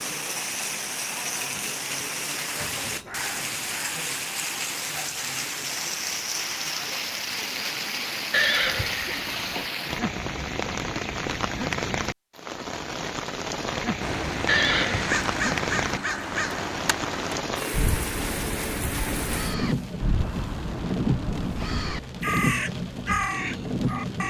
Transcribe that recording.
(no speech)